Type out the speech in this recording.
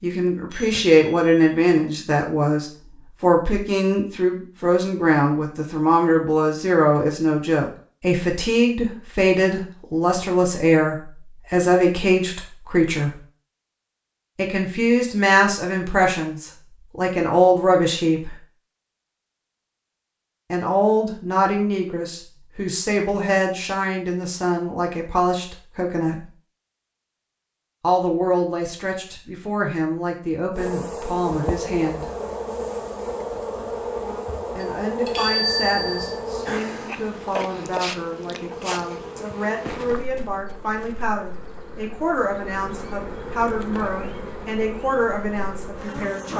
you can appreciate what an advantage that was. For picking through frozen ground with the thermometer below zero is no joke. A fatigued, faded, lusterless air, as of a caged creature. A confused mass of impressions, like an old rubbish heap. An old, nodding negress, whose sable head shined in the sun like a polished coconut. All the world lay stretched before him like the open palm of his hand. An undefined sadness seemed to have fallen about her like a cloud of red Peruvian bark finely powdered, 1/4 of an ounce of powdered myrrh, and 1/4 of an ounce of prepared chocolate.